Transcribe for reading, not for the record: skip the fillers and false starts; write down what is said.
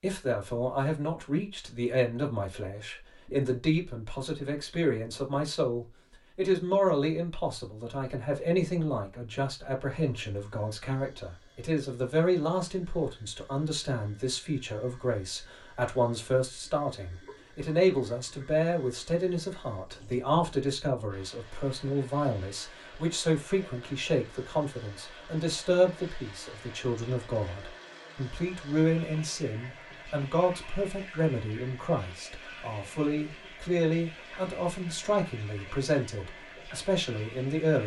If, therefore, I have not reached the end of my flesh, in the deep and positive experience of my soul, it is morally impossible that I can have anything like a just apprehension of God's character. It is of the very last importance to understand this feature of grace at one's first starting. It enables us to bear with steadiness of heart the after-discoveries of personal vileness which so frequently shake the confidence and disturb the peace of the children of God. Complete ruin in sin and God's perfect remedy in Christ are fully, clearly, and often strikingly presented, especially in the early